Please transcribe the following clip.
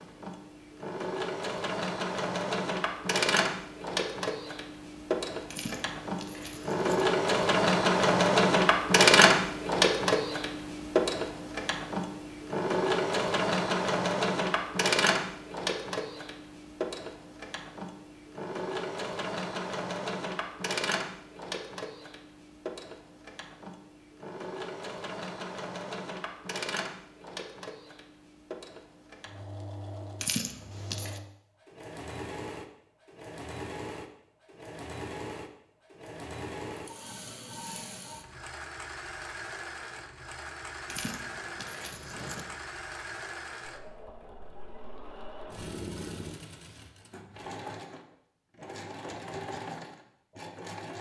(no speech)